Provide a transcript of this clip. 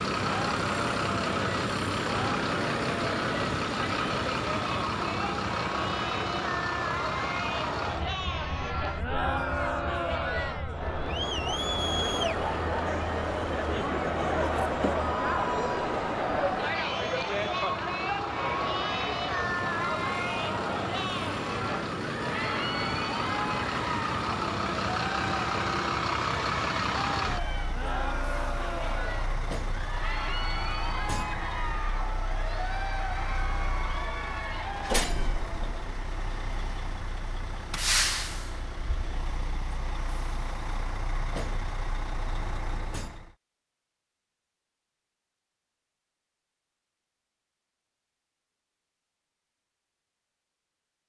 (no speech)